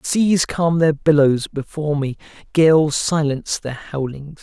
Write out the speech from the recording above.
Seas calm their billows before me, gales silence their howlings.